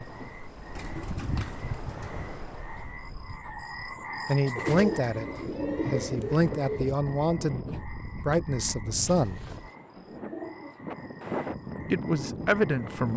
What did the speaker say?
And he blinked at it as he blinked at the unwanted brightness of the sun. It was evident from